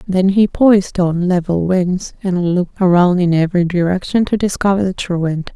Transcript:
Then he poised on level wings and looked around in every direction to discover the truant.